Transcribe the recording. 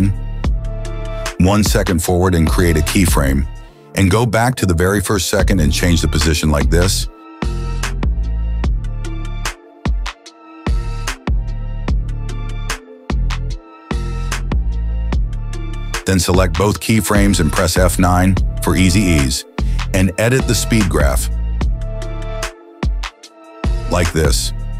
1 second forward and create a keyframe, and go back to the very first second and change the position like this. Then select both keyframes and press F9 for easy ease, and edit the speed graph like this.